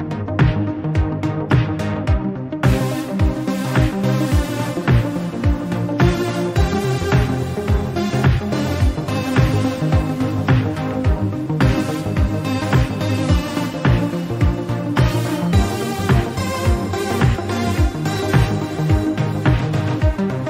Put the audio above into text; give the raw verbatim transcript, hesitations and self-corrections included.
(no speech)